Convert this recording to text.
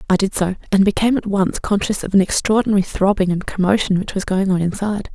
I did so, and became at once conscious of an extraordinary throbbing and commotion which was going on inside.